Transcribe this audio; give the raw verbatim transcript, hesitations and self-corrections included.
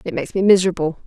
It makes me miserable.